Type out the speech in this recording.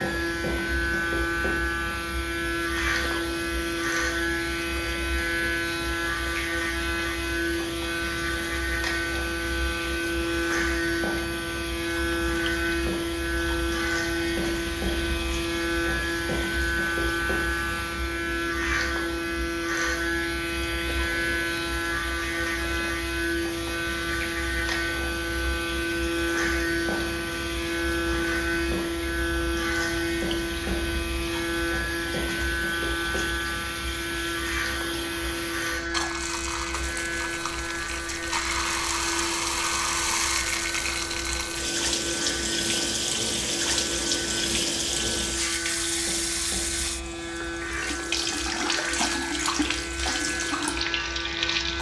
(no speech)